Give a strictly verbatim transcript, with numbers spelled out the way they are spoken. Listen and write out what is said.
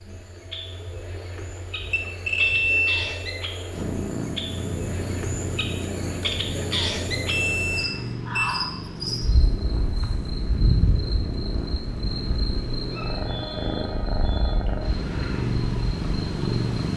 (no speech)